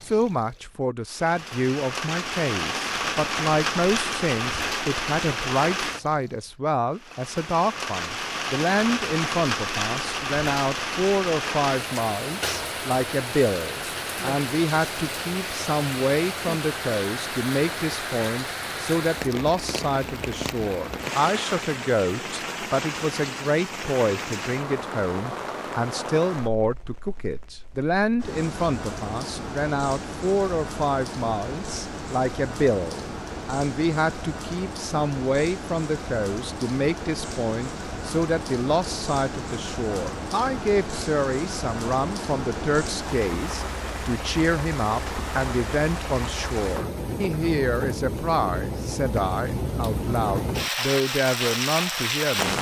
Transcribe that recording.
so much for the sad view of my face. But like most things, it had a bright side as well as a dark one. The land in front of us ran out 4 or 5 miles like a bill, and we had to keep some way from the coast to make this point so that we lost sight of the shore. I shot a goat, but it was a great toil to bring it home, and still more to cook it. The land in front of us ran out 4 or 5 miles like a bill, and we had to keep some way from the coast to make this point so that we lost sight of the shore. I gave Surrey some rum from the Turk's case to cheer him up, and we went on shore. "Here is a prize," said I out loud, though there were none to hear me.